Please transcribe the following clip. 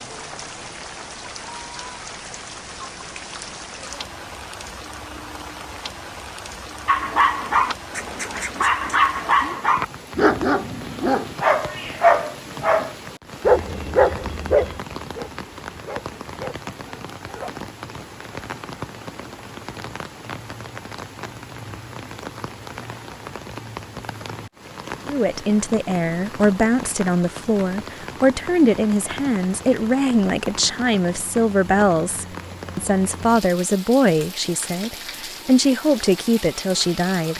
It into the air, or bounced it on the floor, or turned it in his hands, it rang like a chime of silver bells. The son's father was a boy, she said, and she hoped to keep it till she died.